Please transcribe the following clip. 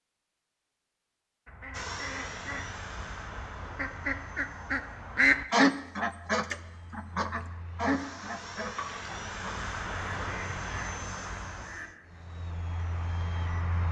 (no speech)